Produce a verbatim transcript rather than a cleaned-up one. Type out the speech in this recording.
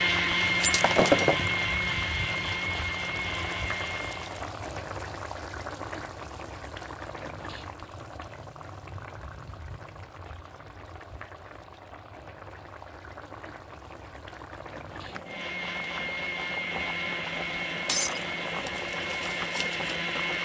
(no speech)